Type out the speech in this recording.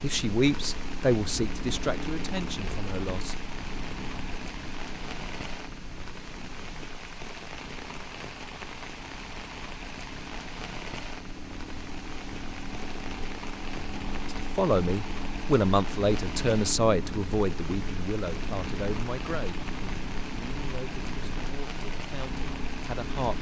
If she weeps, they will seek to distract your attention from her loss. Follow me will a month later turn aside to avoid the weeping willow planted over my grave. He knew that his daughter had a heart